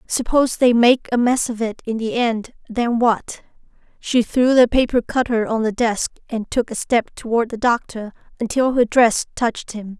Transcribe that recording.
Suppose they make a mess of it in the end, then what? She threw the paper cutter on the desk and took a step toward the doctor until her dress touched him.